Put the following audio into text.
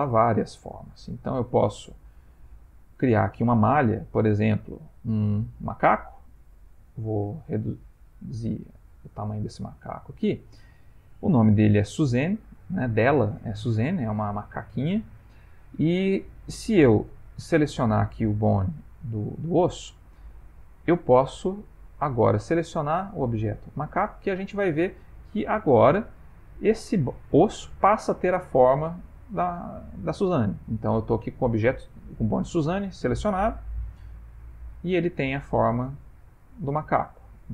várias formas. Então eu posso criar aqui uma malha, por exemplo, um macaco. Vou reduzir o tamanho desse macaco aqui. O nome dele é Suzane, né? Dela é Suzane, é uma macaquinha. E se eu selecionar aqui o bone do osso, eu posso agora selecionar o objeto macaco, que a gente vai ver que agora esse osso passa a ter a forma da Suzane. Então eu estou aqui com o objeto, com o bone Suzane selecionado, e ele tem a forma do macaco.